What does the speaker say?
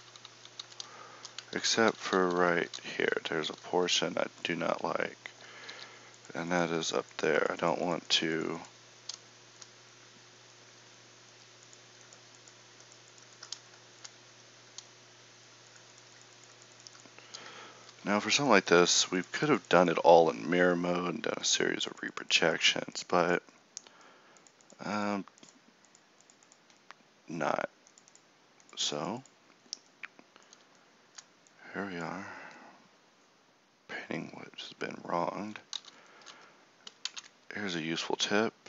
Except for right here, there's a portion I do not like, and that is up there. I don't want to now for something like this, we could have done it all in mirror mode and done a series of reprojections, but not. So here we are, painting what has been wronged. Here's a useful tip.